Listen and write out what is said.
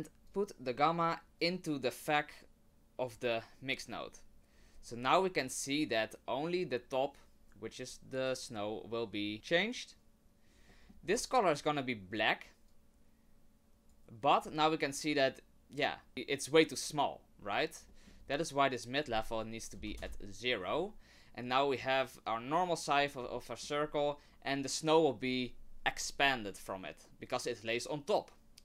put the gamma into the FEC of the mix node. So now we can see that only the top, which is the snow, will be changed. This color is gonna be black, but now we can see that, yeah, it's way too small, right? That is why this mid level needs to be at 0. And now we have our normal size of our circle, and the snow will be expanded from it because it lays on top.